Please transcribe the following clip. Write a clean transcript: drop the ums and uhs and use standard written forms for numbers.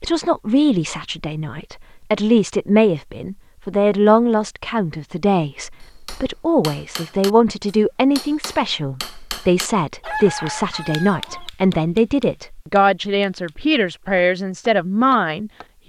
It was not really Saturday night, at least it may have been, for they had long lost count of the days. But always, if they wanted to do anything special, they said this was Saturday night, and then they did it. God should answer Peter's prayers instead of mine.